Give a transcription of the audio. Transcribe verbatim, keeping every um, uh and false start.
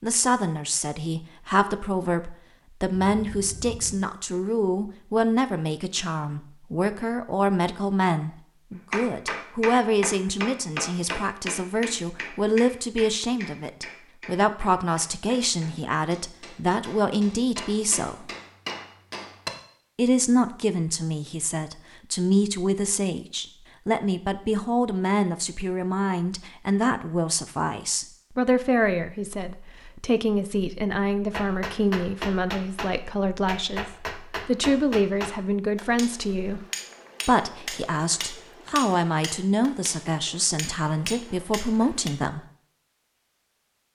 The Southerners, said he, have the proverb, the man who sticks not to rule will never make a charm, worker or medical man. Good. Whoever is intermittent in his practice of virtue will live to be ashamed of it. Without prognostication, he added, that will indeed be so. It is not given to me, he said, to meet with a sage. Let me but behold a man of superior mind, and that will suffice. Brother Ferrier, he said, taking a seat and eyeing the farmer keenly from under his light-colored lashes. The true believers have been good friends to you. But, he asked, how am I to know the sagacious and talented before promoting them?